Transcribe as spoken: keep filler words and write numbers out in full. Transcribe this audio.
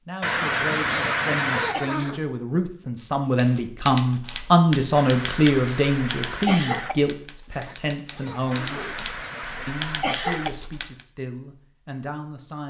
Now to a place of a friendly stranger, where Ruth and some will then become undishonoured, clear of danger, clean of guilt, past tense and home. Please, I hear your speeches still, and down the sign